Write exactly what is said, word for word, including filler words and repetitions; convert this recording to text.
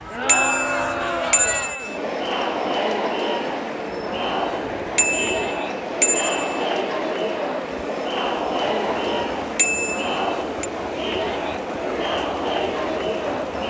(no speech)